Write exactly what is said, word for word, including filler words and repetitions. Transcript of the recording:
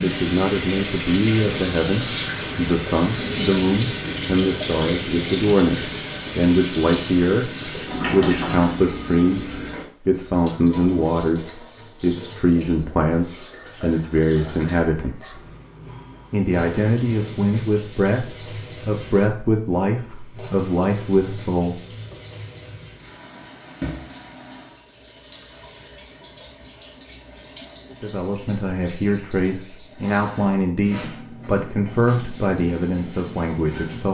which is not as made the beauty of the heaven, the sun, the moon, and the stars which adorn it, and which light the earth, with its countless streams, its fountains and waters, its trees and plants, and its various inhabitants. In the identity of wind with breath, of breath with life, of life with soul. Development I have here traced, in outline indeed, but confirmed by the evidence of language itself.